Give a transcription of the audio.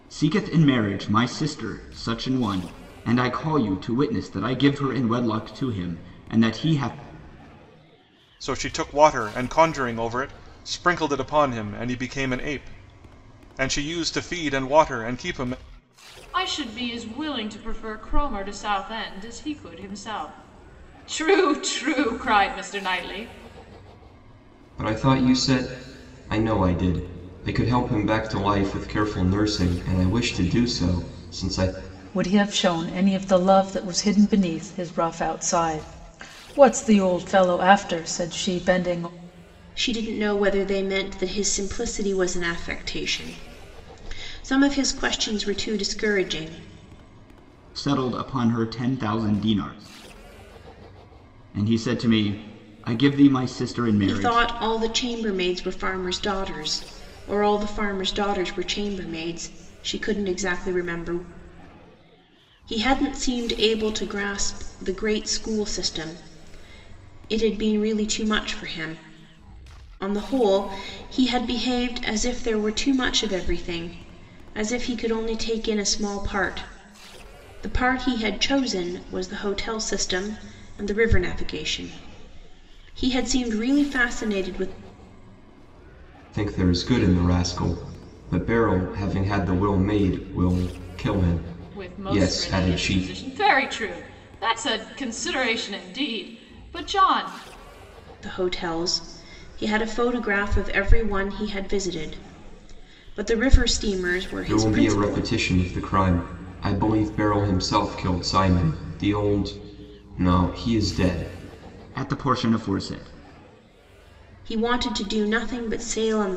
seeketh in marriage my sister, such an one, and I call you to witness that I give her in wedlock to him, and that he hath... So she took water, and conjuring over it, sprinkled it upon him, and he became an ape. And she used to feed and water and keep him. I should be as willing to prefer Cromer to Southend as he could himself. True, true, cried Mr. Knightley. But I thought you said... I know I did. I could help him back to life with careful nursing, and I wish to do so, since I... Would he have shown any of the love that was hidden beneath his rough outside? What's the old fellow after? Said she, bending. She didn't know whether they meant that his simplicity was an affectation. Some of his questions were too discouraging. Settled upon her 10,000 dinars. And he said to me, I give thee my sister in marriage. He thought all the chambermaids were farmers' daughters, or all the farmers' daughters were chambermaids. She couldn't exactly remember. He hadn't seemed able to grasp the great school system. It had been really too much for him. On the whole, he had behaved as if there were too much of everything, as if he could only take in a small part. The part he had chosen was the hotel system and the river navigation. He had seemed really fascinated with... I think there is good in the rascal, but Beryl, having had the will made, will kill him. With most yes, added she. Very true. That's a consideration indeed. But John... The hotels. He had a photograph of every one he had visited. But the river steamers were his principal. There will be a repetition of the crime. I believe Beryl himself killed Simon, the old... No, he is dead. At the portion aforesaid. He wanted to do nothing but sail on